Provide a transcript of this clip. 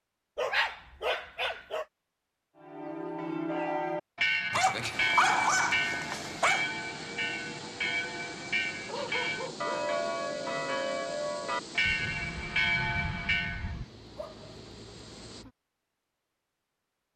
(no speech)